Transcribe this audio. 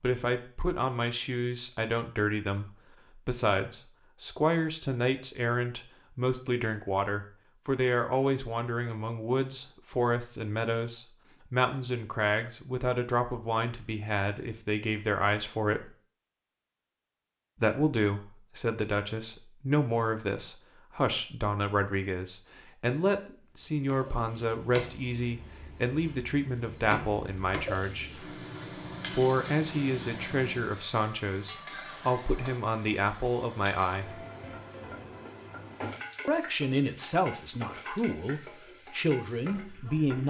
but if I put on my shoes I don't dirty them. Besides, squires to knights errant mostly drink water, for they are always wandering among woods, forests, and meadows, mountains and crags, without a drop of wine to be had if they gave their eyes for it." "That will do," said the Duchess. "No more of this. Hush, Donna Rodriguez, and let Señor Panza rest easy, and leave the treatment of Dapple in my charge; for as he is a treasure of Sancho's, I'll put him on the apple of my eye." Correction in itself is not cruel. Children, being